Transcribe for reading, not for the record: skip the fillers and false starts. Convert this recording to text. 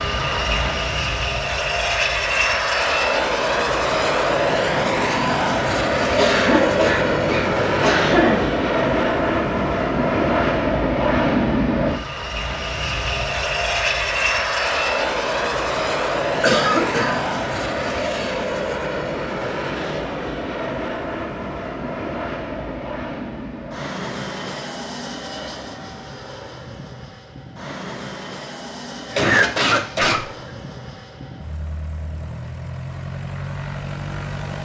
(no speech)